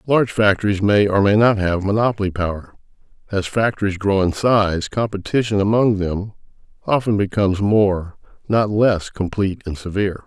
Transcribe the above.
Large factories may or may not have monopoly power. As factories grow in size, competition among them often becomes more, not less, complete and severe.